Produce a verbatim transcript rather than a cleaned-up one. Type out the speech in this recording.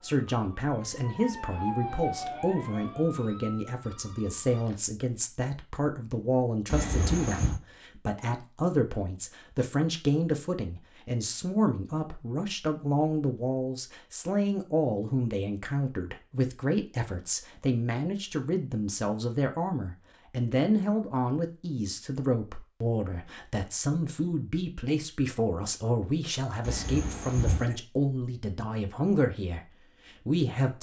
Sir John Powis and his party repulsed over and over again the efforts of the assailants against that part of the wall entrusted to them, but at other points the French gained a footing, and swarming up rushed along the walls, slaying all whom they encountered. With great efforts they managed to rid themselves of their armour, and then held on with ease to the rope. "Order that some food be placed before us, or we shall have escaped from the French only to die of hunger here. We have